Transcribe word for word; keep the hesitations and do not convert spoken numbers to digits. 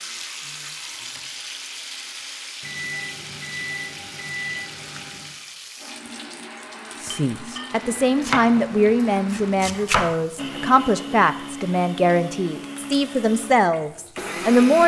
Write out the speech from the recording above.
Cease. At the same time that weary men demand repose, accomplished facts demand guaranteed. See for themselves, and the more